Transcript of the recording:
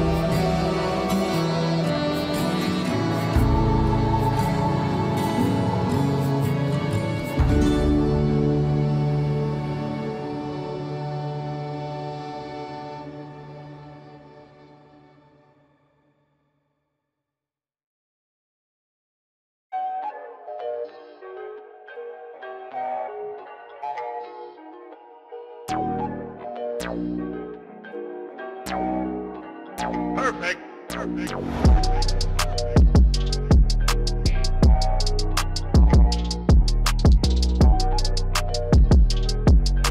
(no speech)